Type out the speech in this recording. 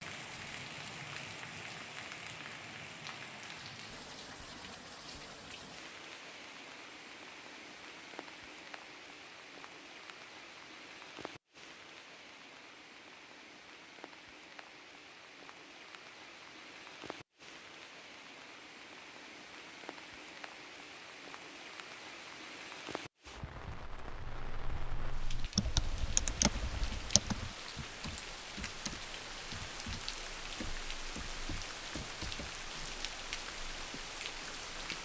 (no speech)